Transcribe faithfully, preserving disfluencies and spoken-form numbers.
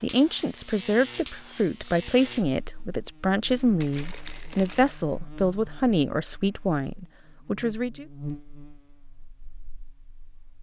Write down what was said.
The ancients preserved the fruit by placing it, with its branches and leaves, in a vessel filled with honey or sweet wine, which was reduced